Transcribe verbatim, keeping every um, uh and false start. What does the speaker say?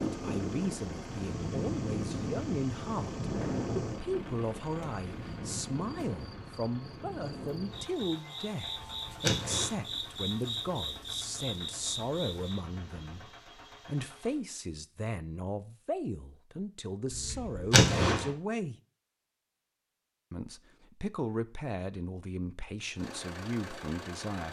by reason of being always young in heart, the people of Horai smile from birth until death, except when the gods send sorrow among them, and faces then are veiled until the sorrow goes away. Pickle repaired in all the impatience of youth and desire.